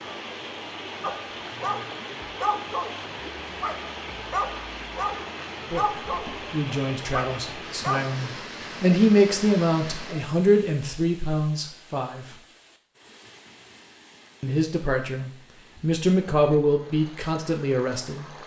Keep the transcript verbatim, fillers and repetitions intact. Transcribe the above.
rejoined Traddles, smiling. And he makes the amount a hundred and three pounds five. In his departure, Mister Micawber will be constantly arrested.